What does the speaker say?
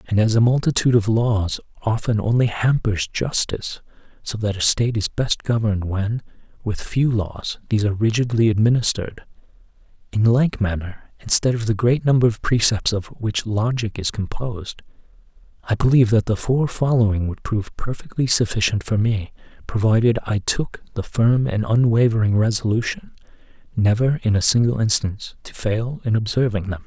and as a multitude of laws often only hampers justice, so that a state is best governed when, with few laws, these are rigidly administered. In like manner, instead of the great number of precepts of which logic is composed, I believe that the 4 following would prove perfectly sufficient for me, provided I took the firm and unwavering resolution, never in a single instance to fail in observing them.